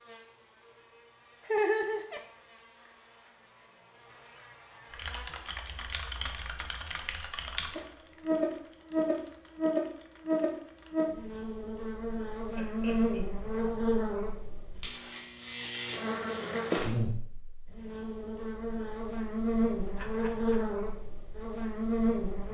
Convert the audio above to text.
(no speech)